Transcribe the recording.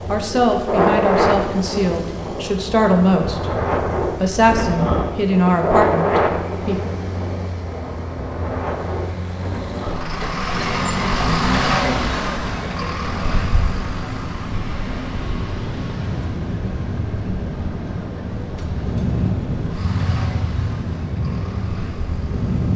Our self behind our self concealed should startle most. Assassin hid in our apartment. People.